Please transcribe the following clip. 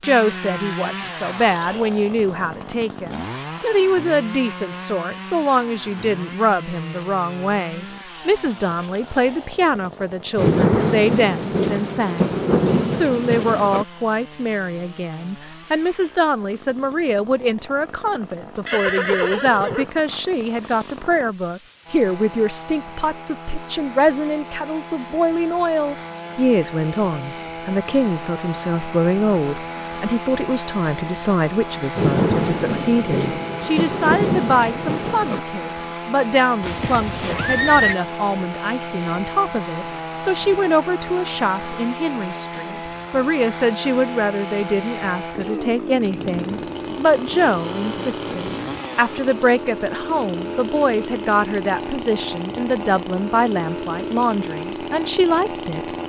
Joe said he wasn't so bad when you knew how to take him, that he was a decent sort so long as you didn't rub him the wrong way. Mrs. Donnelly played the piano for the children, and they danced and sang. Soon they were all quite merry again, and Mrs. Donnelly said Maria would enter a convent before the year was out because she had got the prayer book. "Here with your stink pots of pitch and resin and kettles of boiling oil." Years went on, and the king felt himself growing old, and he thought it was time to decide which of his sons was to succeed him. She decided to buy some plum cake, but Downs's plum cake had not enough almond icing on top of it, so she went over to a shop in Henry Street. Maria said she would rather they didn't ask her to take anything, but Joe insisted. After the breakup at home, the boys had got her that position in the Dublin by Lamplight laundry, and she liked it.